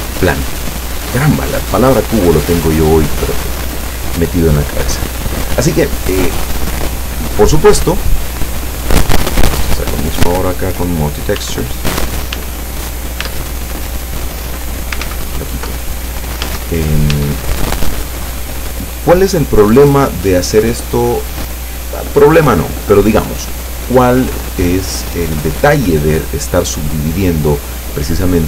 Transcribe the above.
plan. Caramba, la palabra cubo lo tengo yo hoy pero metido en la cabeza. Así que, por supuesto, vamos a hacer lo mismo ahora acá con multi-textures. ¿Cuál es el problema de hacer esto? Problema no, pero digamos, ¿cuál es el detalle de estar subdividiendo precisamente